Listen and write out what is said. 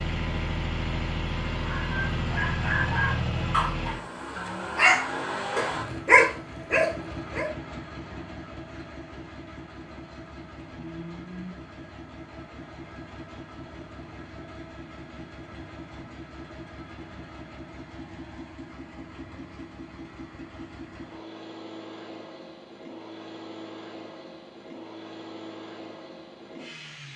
(no speech)